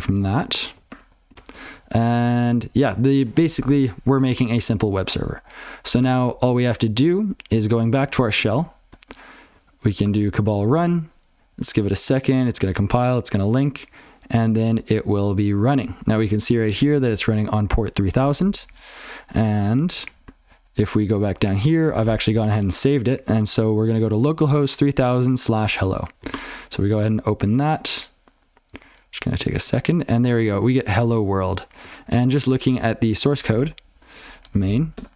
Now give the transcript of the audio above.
from that. And yeah, basically we're making a simple web server. So now all we have to do is going back to our shell. We can do Cabal run. Let's give it a second. It's going to compile. It's going to link, and then it will be running. Now we can see right here that it's running on port 3000. And if we go back down here, I've actually gone ahead and saved it. And so we're going to go to localhost 3000/hello. So we go ahead and open that. Just going to take a second, and there we go. We get hello world. And just looking at the source code, main,